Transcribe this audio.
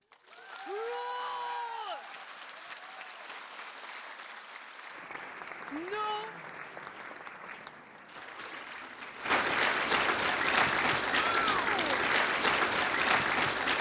Non.